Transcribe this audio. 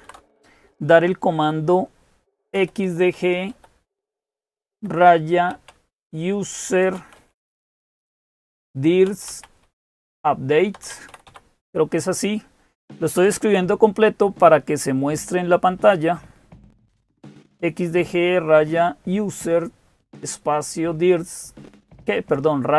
dar el comando xdg raya user dirs update, creo que es así. Lo estoy escribiendo completo para que se muestre en la pantalla. xdg raya user espacio dirs, raya